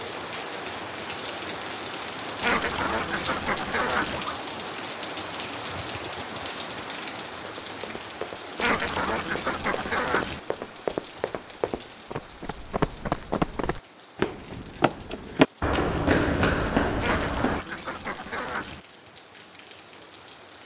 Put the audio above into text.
(no speech)